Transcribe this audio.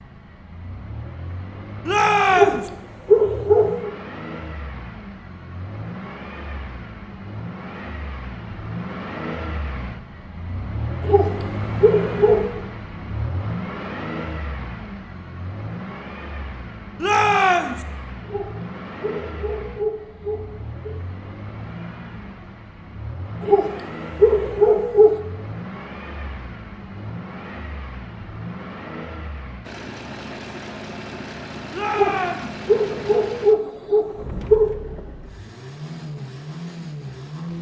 Left! Left!